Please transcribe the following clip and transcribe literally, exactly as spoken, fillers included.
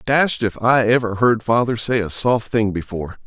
Dashed if I ever heard Father say a soft thing before.